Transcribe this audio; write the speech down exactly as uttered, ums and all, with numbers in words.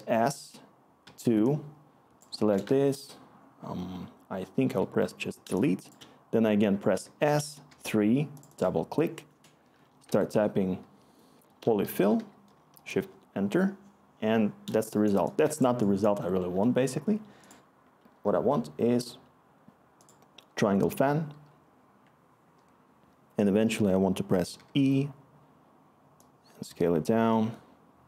S two, select this. Um, I think I'll press just delete. Then I again press S three, double click, start typing polyfill, shift enter, and that's the result. That's not the result I really want, basically. What I want is triangle fan, and eventually I want to press E and scale it down